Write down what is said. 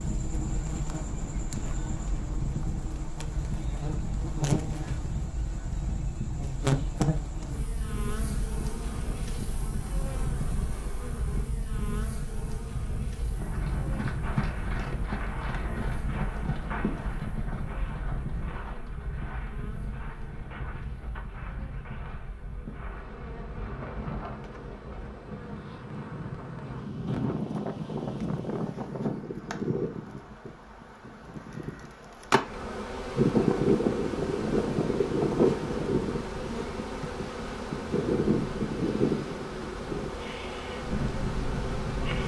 (no speech)